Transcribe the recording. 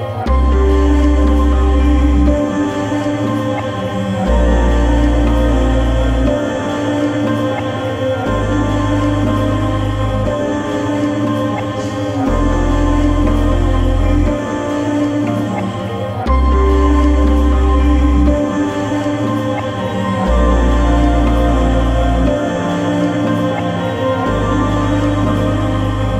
(no speech)